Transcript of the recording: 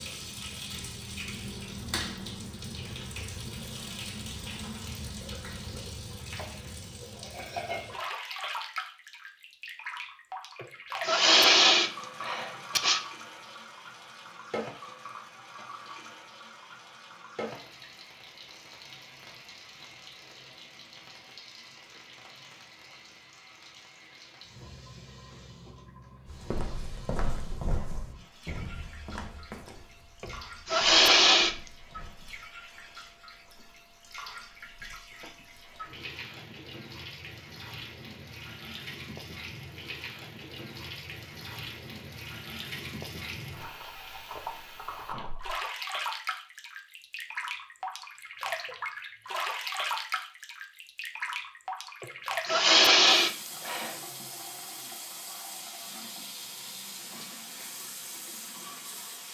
(no speech)